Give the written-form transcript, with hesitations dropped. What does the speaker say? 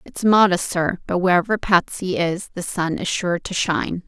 It's modest, sir, but wherever Patsy is, the sun is sure to shine.